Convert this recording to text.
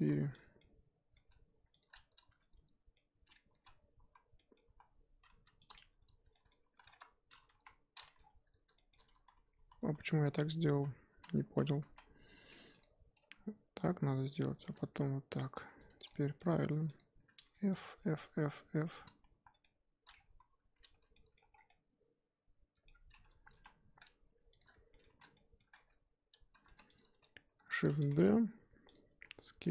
4. А почему я так сделал? Не понял. Так надо сделать, а потом вот так. Теперь правильно. F, F, F, F. Shift D.